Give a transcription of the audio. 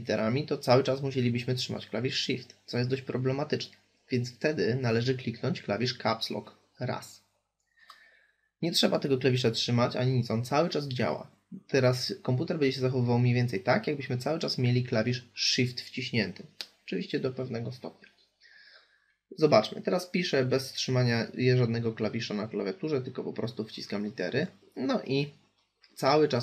literami, to cały czas musielibyśmy trzymać klawisz Shift, co jest dość problematyczne. Więc wtedy należy kliknąć klawisz Caps Lock raz. Nie trzeba tego klawisza trzymać ani nic, on cały czas działa. Teraz komputer będzie się zachowywał mniej więcej tak, jakbyśmy cały czas mieli klawisz Shift wciśnięty. Oczywiście do pewnego stopnia. Zobaczmy, teraz piszę bez trzymania żadnego klawisza na klawiaturze, tylko po prostu wciskam litery. No i cały czas